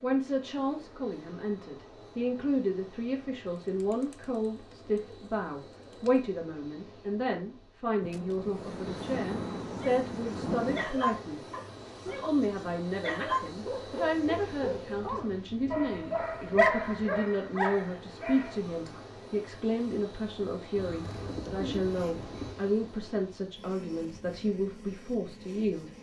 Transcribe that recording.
When Sir Charles Collingham entered, he included the three officials in one cold, stiff bow, waited a moment, and then, finding he was not offered a chair, said with studied politeness, "Not only have I never met him, but I have never heard the Countess mention his name." "It was because you did not know how to speak to him," he exclaimed in a passion of fury. "But I shall know. I will present such arguments that he will be forced to yield."